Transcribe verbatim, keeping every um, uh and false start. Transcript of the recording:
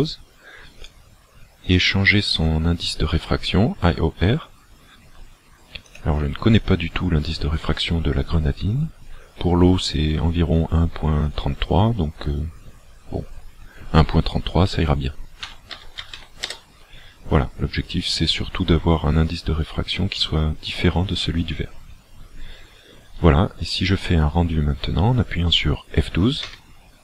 et changer son indice de réfraction, I O R. Alors je ne connais pas du tout l'indice de réfraction de la grenadine. Pour l'eau c'est environ un virgule trente-trois, donc euh, bon, un virgule trente-trois ça ira bien. Voilà, l'objectif c'est surtout d'avoir un indice de réfraction qui soit différent de celui du verre. Voilà, et si je fais un rendu maintenant en appuyant sur F douze,